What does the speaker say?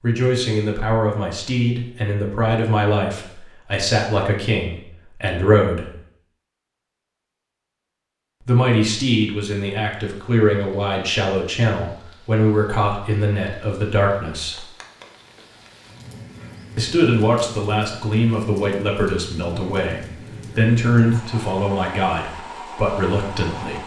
Rejoicing in the power of my steed and in the pride of my life, I sat like a king and rode. The mighty steed was in the act of clearing a wide, shallow channel when we were caught in the net of the darkness. I stood and watched the last gleam of the white leopardess melt away, then turned to follow my guide, but reluctantly.